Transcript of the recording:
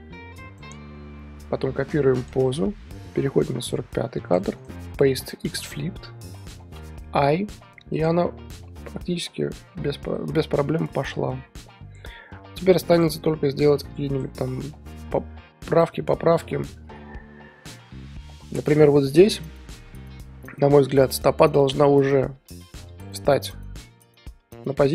Потом копируем позу, переходим на 45-й кадр, Paste X Flipped, I, и она практически без проблем пошла. Теперь останется только сделать какие-нибудь там поправки. Например, вот здесь, на мой взгляд, стопа должна уже встать на позицию.